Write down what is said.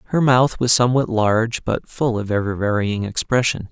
Her mouth was somewhat large, but full of ever-varying expression.